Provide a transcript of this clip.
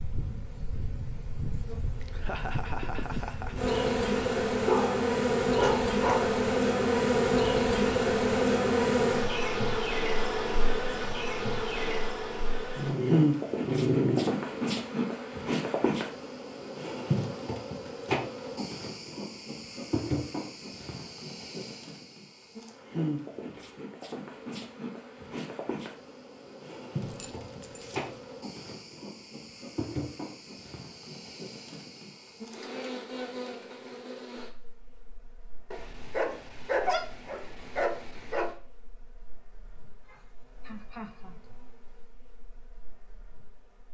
(no speech)